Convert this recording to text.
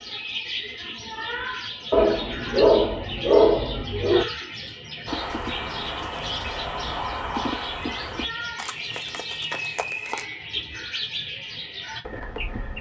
(no speech)